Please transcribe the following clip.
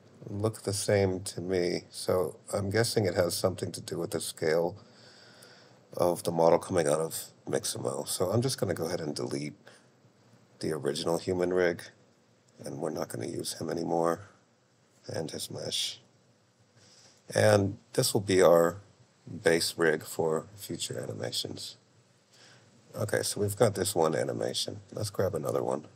look the same to me. So I'm guessing it has something to do with the scale of the model coming out of Mixamo. So I'm just going to go ahead and delete the original human rig, and we're not going to use him anymore, and his mesh. And this will be our base rig for future animations. Okay, so we've got this one animation. Let's grab another one.